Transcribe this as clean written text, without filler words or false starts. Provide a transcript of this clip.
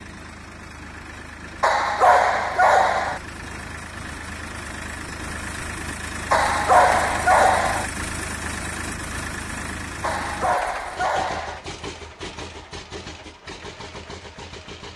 (no speech)